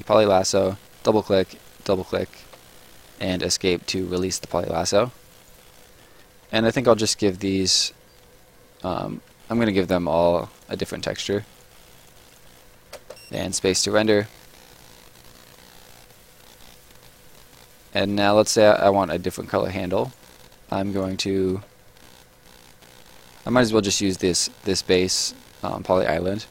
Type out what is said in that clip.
polylasso, double click, and escape to release the polylasso. And I think I'll just give these, I'm going to give them all a different texture. And space to render. And now let's say I want a different color handle. I might as well just use this base poly island